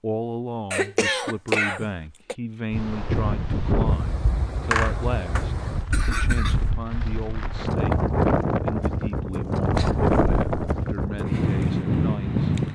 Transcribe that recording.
All along the slippery bank he vainly tried to climb, till at last he chanced upon the old estate in the deeply worn woodbed after many days and nights